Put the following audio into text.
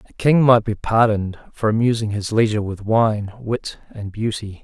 A king might be pardoned for amusing his leisure with wine, wit, and beauty.